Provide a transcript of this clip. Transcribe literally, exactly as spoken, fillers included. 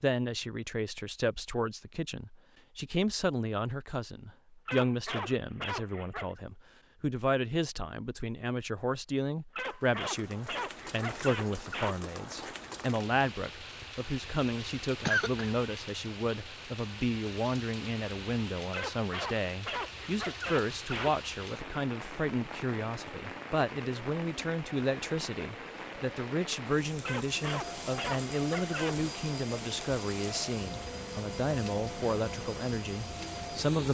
Then, as she retraced her steps towards the kitchen, she came suddenly on her cousin, young Mister Jim, as everyone called him, who divided his time between amateur horse dealing, rabbit shooting, and flirting with the farm maids. Emma Ladbruk, of whose coming she took as little notice as she would of a bee wandering in at a window on a summer's day, used at first to watch her with a kind of frightened curiosity. But it is when we turn to electricity that the rich virgin condition of an illimitable new kingdom of discovery is seen. On the dynamo for electrical energy, some of the